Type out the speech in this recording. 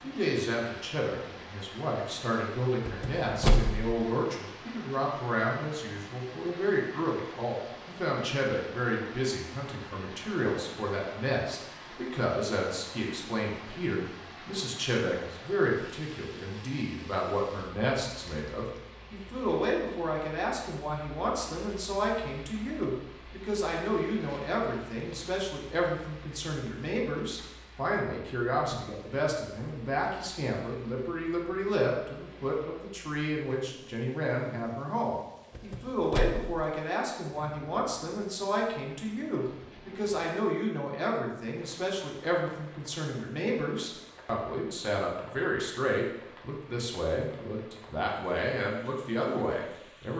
2 days after Chebec and his wife started building their nest in the Old Orchard, Peter dropped around as usual for a very early call. He found Chebec very busy hunting for materials for that nest because, as he explained to Peter, Mrs. Chebec is very particular indeed about what her nest is made of. "He flew away before I could ask him why he wants them, and so I came to you, because I know you know everything, especially everything concerning your neighbors." Finally curiosity got the best of him, and back he scampered, lipperty-lipperty-lip, to the foot of the tree in which Jenny Wren had her home. "He flew away before I could ask him why he wants them, and so I came to you, because I know you know everything, especially everything concerning your neighbors." Duckling sat up very straight, looked this way, looked that way, and looked the other way. Every